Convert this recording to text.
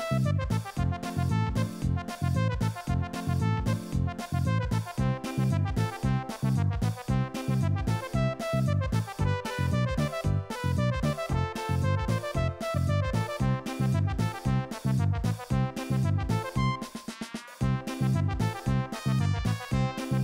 (no speech)